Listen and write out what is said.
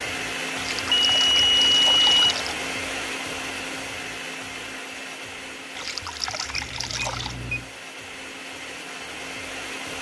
(no speech)